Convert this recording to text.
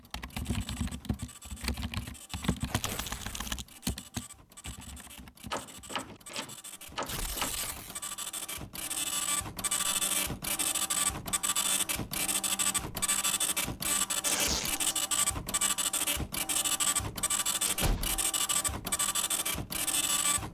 (no speech)